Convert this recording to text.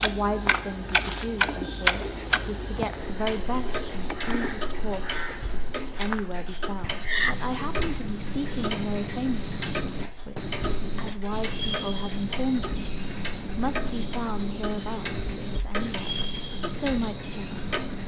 The wisest thing he could do, therefore, was to get the very best and cleanest horse that could anywhere be found. I happened to be seeking a very famous kind, which, as wise people have informed me, must be found hereabouts, if anywhere. So might say,